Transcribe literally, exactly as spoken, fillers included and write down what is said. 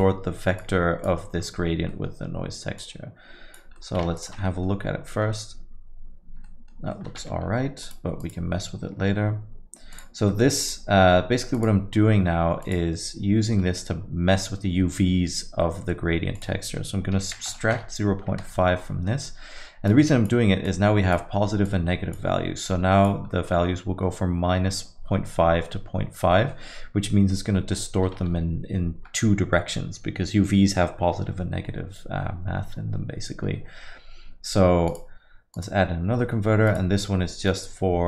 sort the vector of this gradient with the noise texture. So let's have a look at it first. That looks all right, but we can mess with it later. So this, uh, basically what I'm doing now is using this to mess with the U Vs of the gradient texture. So I'm going to subtract zero point five from this. And the reason I'm doing it is now we have positive and negative values. So now the values will go from minus zero point five to zero point five, which means it's going to distort them in, in two directions because U Vs have positive and negative uh, math in them basically. So let's add in another converter, and this one is just for